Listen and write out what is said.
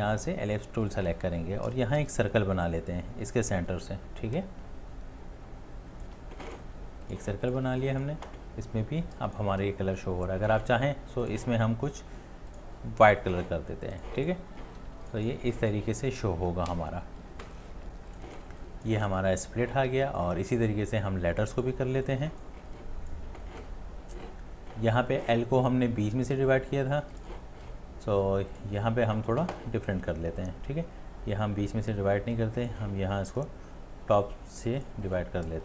यहाँ से ellipse tool select करेंगे और यहाँ एक सर्कल बना लेते हैं इसके सेंटर से, ठीक है। एक सर्कल बना लिया हमने, इसमें भी अब हमारे ये कलर शो हो रहा है। अगर आप चाहें तो इसमें हम कुछ वाइट कलर कर देते हैं, ठीक है। तो ये इस तरीके से शो होगा हमारा। ये हमारा स्प्लिट आ गया और इसी तरीके से हम लेटर्स को भी कर लेते हैं। यहाँ पे L को हमने बीच में से डिवाइड किया था, तो यहाँ पे हम थोड़ा डिफरेंट कर लेते हैं, ठीक है। ये हम बीच में से डिवाइड नहीं करते, हम यहाँ इसको टॉप से डिवाइड कर लेते हैं।